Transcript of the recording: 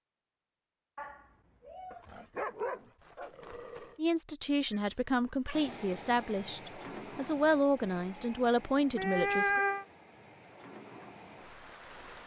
The institution had become completely established as a well-organised and well-appointed military school.